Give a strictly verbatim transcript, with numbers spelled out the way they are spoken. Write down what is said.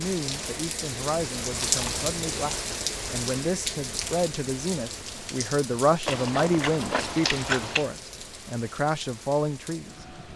moon, the eastern horizon would become suddenly black, and when this had spread to the zenith, we heard the rush of a mighty wind sweeping through the forest, and the crash of falling trees.